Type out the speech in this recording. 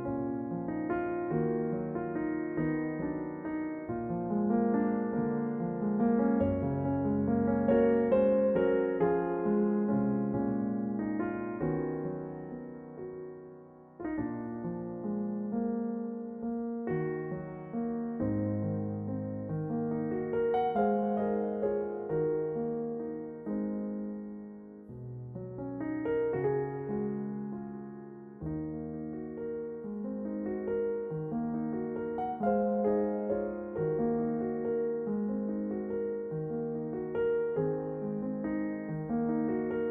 (no speech)